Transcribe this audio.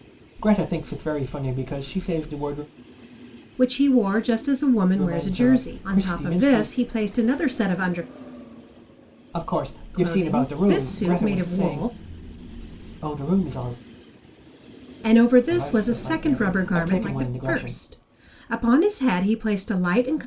Greta thinks it very funny because she says the word which he wore just as a woman wears a jersey. On top of this, he placed another set of Of course, you've seen about the room. This suit Greta made of wool. Oh, the room is all. And over this was a second rubber garment like the first. Upon his head, he placed a light and